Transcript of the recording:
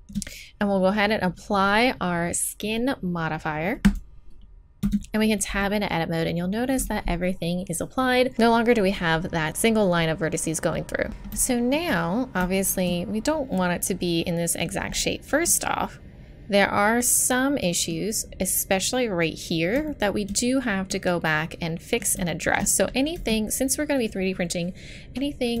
And we'll go ahead and apply our skin modifier. And we can tab into edit mode and you'll notice that everything is applied. No longer do we have that single line of vertices going through. So now, obviously, we don't want it to be in this exact shape. First off, there are some issues, especially right here, that we do have to go back and fix and address. So anything, since we're going to be 3D printing anything